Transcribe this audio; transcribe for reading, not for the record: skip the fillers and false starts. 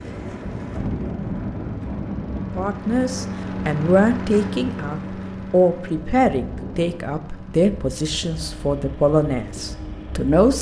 Partners and were taking up or preparing to take up their positions for the Polonaise. To know